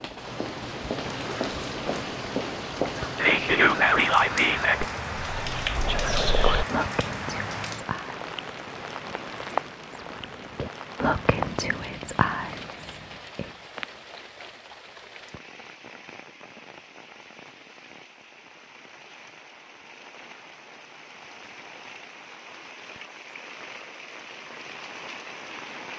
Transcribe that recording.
Thank you, very live music. Look into its eyes.